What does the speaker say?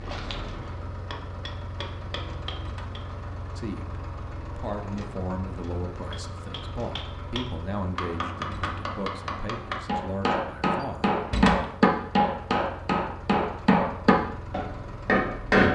C. Part in the form of the lower price of things bought. People now engaged in printing books and papers is larger by far.